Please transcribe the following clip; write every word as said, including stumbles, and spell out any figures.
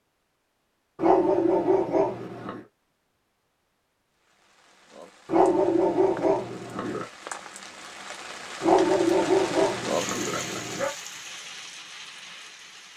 (no speech)